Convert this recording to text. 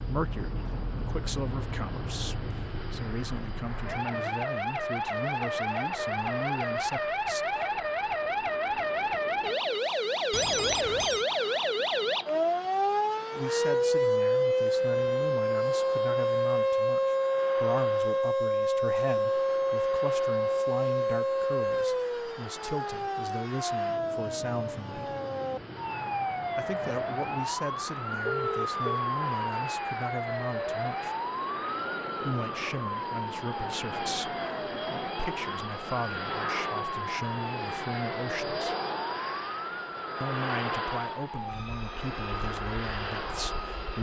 Mercury, quicksilver of commerce. So recently come to tremendous value through its universal use and removal antiseptics. We said sitting there with a slanting moonlight on us could not have amounted to much. Her arms were upraised, her head, with clustering, flying dark curls, was tilting as though listening for a sound from me. I think that what we said sitting there with a slanting moonlight on us could not have amounted to much. Moonlight shimmered on its rippled surface. What pictures my father had often shown me of the former oceans. No mind to ply openly among the people of those low-lying depths.